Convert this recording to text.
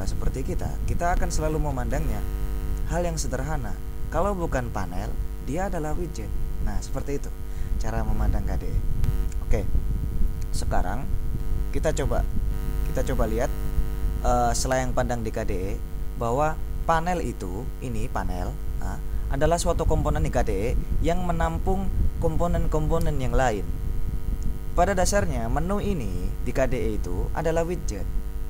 seperti kita akan selalu memandangnya hal yang sederhana. Kalau bukan panel, dia adalah widget. Nah, seperti itu cara memandang KDE. Oke, sekarang kita coba lihat selayang pandang di KDE bahwa panel itu, ini panel adalah suatu komponen di KDE yang menampung komponen-komponen yang lain. Pada dasarnya menu ini di KDE itu adalah widget.